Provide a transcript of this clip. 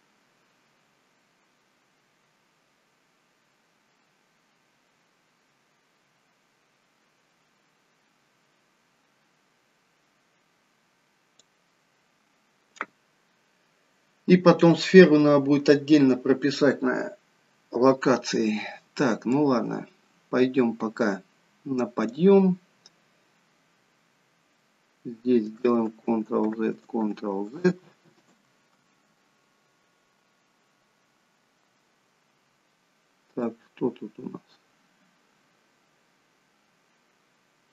И потом сферу надо будет отдельно прописать на локации. Так, ну ладно. Пойдем пока на подъем. Здесь сделаем Ctrl-Z, Ctrl-Z. Так, что тут у нас?